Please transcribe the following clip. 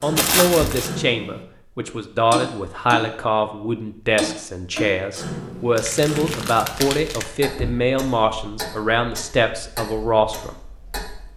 On the floor of this chamber, which was dotted with highly carved wooden desks and chairs, were assembled about 40 or 50 male Martians around the steps of a rostrum.